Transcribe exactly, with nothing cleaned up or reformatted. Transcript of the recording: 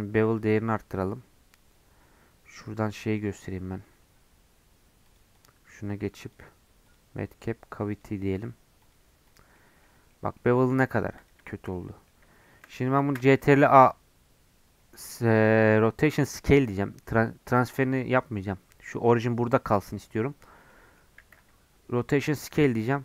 Bevel değerini arttıralım. Şuradan şeyi göstereyim ben. Şuna geçip Madcap Cavity diyelim. Bak bevel ne kadar kötü oldu. Şimdi ben bunu C T R L A Rotation Scale diyeceğim. Tra transferini yapmayacağım. Şu origin burada kalsın istiyorum. Rotation Scale diyeceğim.